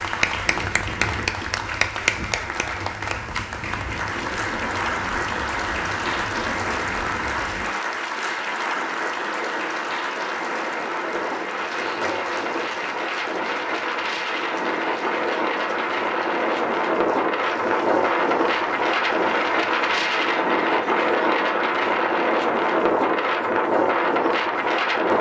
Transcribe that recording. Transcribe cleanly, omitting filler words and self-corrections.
(no speech)